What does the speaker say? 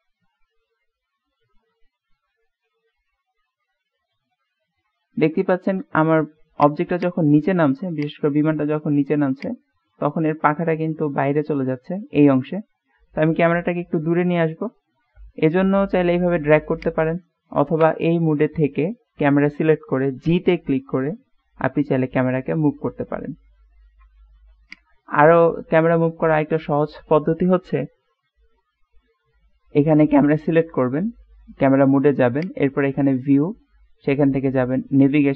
দেখতে পাচ্ছেন আমার অবজেক্টটা যখন নিচে নামছে, বিশেষ করে বিমানটা যখন নিচে নামছে তখন এর পাখাটা কিন্তু বাইরে চলে যাচ্ছে এই অংশে। তো আমি ক্যামেরাটাকে একটু দূরে নিয়ে আসবো, এজন্য চাইলে এইভাবে ড্র্যাগ করতে পারেন, অথবা এই মুডে থেকে ক্যামেরা সিলেক্ট করে জিতে ক্লিক করে আপনি চাইলে ক্যামেরাকে মুভ করতে পারেন। আরো ক্যামেরা মুভ করার আরেকটা সহজ পদ্ধতি হচ্ছে, এখানে ক্যামেরা সিলেক্ট করবেন, ক্যামেরা মুডে যাবেন, এরপর এখানে ভিউ, সেখান থেকে যাবেন নেভিগেশন।